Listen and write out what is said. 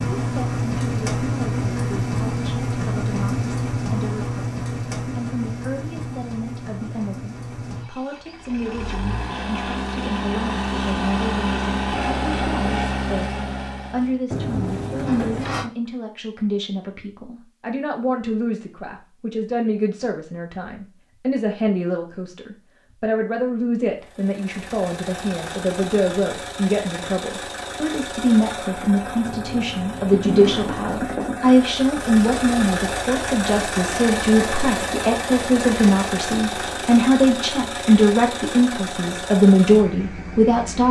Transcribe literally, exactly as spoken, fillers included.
Politics and religion, contrasted and alive as never been seen. Under this term, we note an intellectual condition of a people. I do not want to lose the craft, which has done me good service in our time, and is a handy little coaster, but I would rather lose it than that you should fall into the hands of the Bordeaux road and get into trouble. What is to be met with in the constitution of the judicial power? I have shown in what manner the courts of justice serve to repress the excesses of democracy, and how they check and direct the impulses of the majority without stopping